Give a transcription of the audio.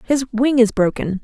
His wing is broken.